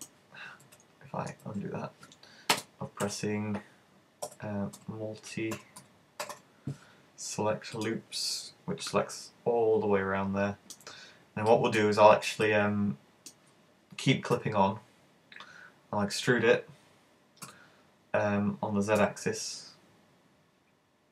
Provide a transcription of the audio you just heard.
if I undo that, of pressing multi-select loops, which selects all the way around there. And what we'll do is I'll actually keep clipping on. I'll extrude it on the Z-axis,